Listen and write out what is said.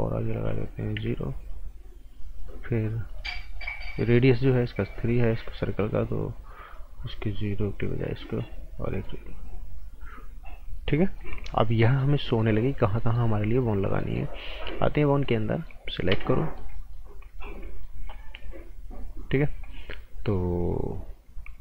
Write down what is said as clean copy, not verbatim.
और आगे लगा देते हैं 0। फिर रेडियस जो है इसका 3 है इसको सर्कल का, तो उसके 0 की बजाय इसको और एक 0। ठीक है, अब यह हमें सोने लगी कहाँ कहाँ हमारे लिए बाउंड लगानी है। आते हैं बाउंड के अंदर, सिलेक्ट करो। ठीक है, तो